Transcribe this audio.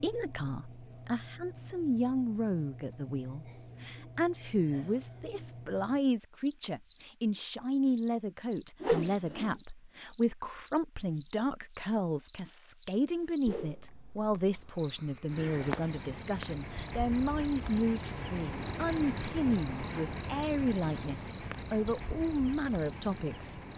In the car, a handsome young rogue at the wheel. And who was this blithe creature in shiny leather coat and leather cap, with crumpling dark curls cascading beneath it? While this portion of the meal was under discussion, their minds moved free, unpinioned with airy lightness, over all manner of topics.